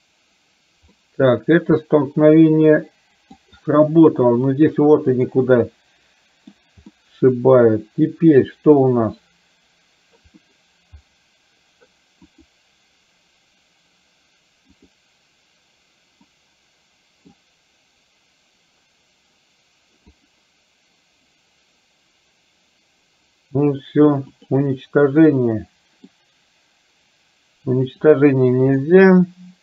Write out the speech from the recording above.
Так, это столкновение сработало. Но здесь вот и никуда сшибает. Теперь что у нас? Ну все, уничтожение. Уничтожение нельзя.